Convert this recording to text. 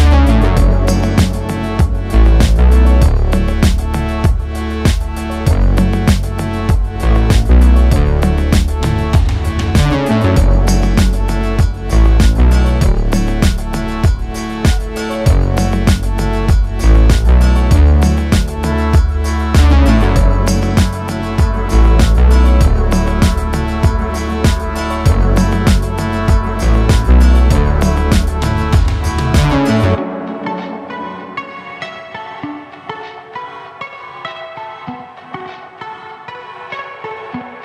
(no speech)